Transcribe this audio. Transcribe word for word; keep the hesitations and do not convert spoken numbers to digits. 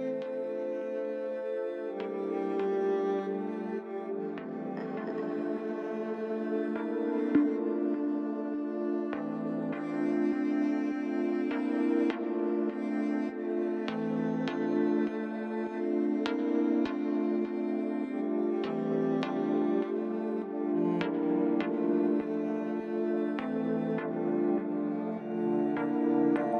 (no speech)